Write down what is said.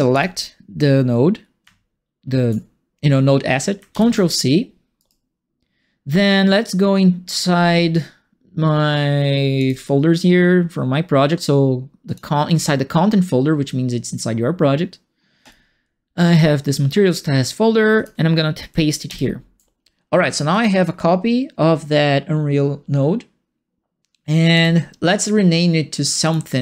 select the node, node asset, Control C. Then let's go inside my folders here from my project. So inside the content folder, which means it's inside your project, I have this materials test folder, and I'm gonna paste it here. All right, so now I have a copy of that Unreal node, and let's rename it to something.